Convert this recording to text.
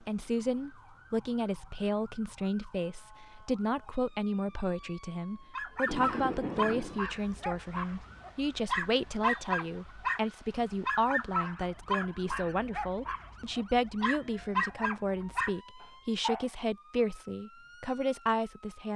And Susan, looking at his pale, constrained face, did not quote any more poetry to him, or talk about the glorious future in store for him. "You just wait till I tell you, and it's because you are blind that it's going to be so wonderful." And she begged mutely for him to come forward and speak. He shook his head fiercely, covered his eyes with his hand,